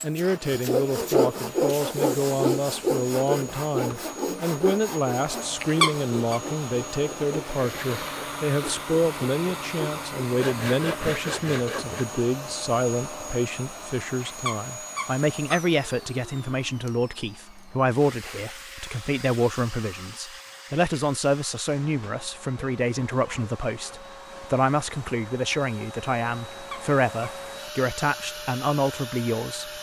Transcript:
An irritating little flock of gulls may go on thus for a long time, and when at last, screaming and mocking, they take their departure, they have spoilt many a chance and waited many precious minutes of the big, silent, patient fisher's time. By making every effort to get information to Lord Keith, who I have ordered here, to complete their water and provisions. The letters on service are so numerous, from 3 days' interruption of the post, that I must conclude with assuring you that I am, forever, your attached and unalterably yours,